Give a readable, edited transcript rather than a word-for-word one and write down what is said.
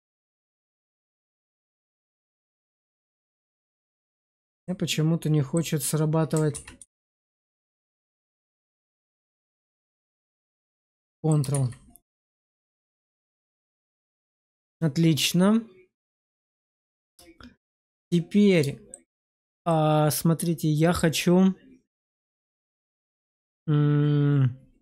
И почему-то не хочет срабатывать Ctrl. Отлично. Теперь, смотрите, я хочу